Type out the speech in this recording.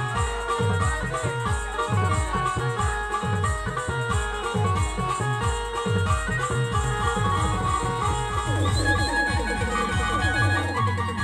(no speech)